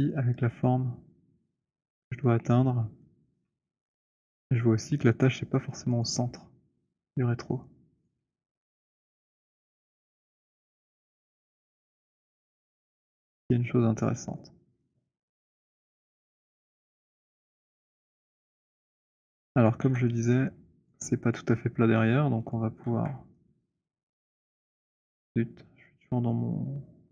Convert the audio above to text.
avec la forme que je dois atteindre. Et je vois aussi que la tâche n'est pas forcément au centre du rétro. Il y a une chose intéressante. Alors comme je le disais, c'est pas tout à fait plat derrière, donc on va pouvoir... Zut, je suis toujours dans mon